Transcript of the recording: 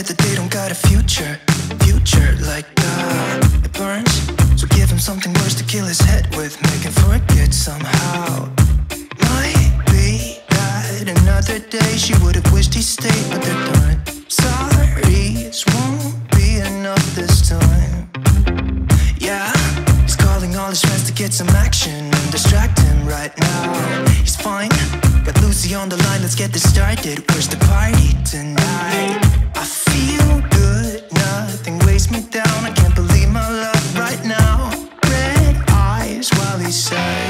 that they don't got a future like it burns. So give him something worse to kill his head with, make him forget somehow. Might be that another day she would've wished he stayed, but they're done. Sorry's won't be enough this time. Yeah, he's calling all his friends to get some action and distract him right now. He's fine, got Lucy on the line, let's get this started. Where's the party tonight? I feel good, nothing weighs me down. I can't believe my luck right now. Red eyes while he says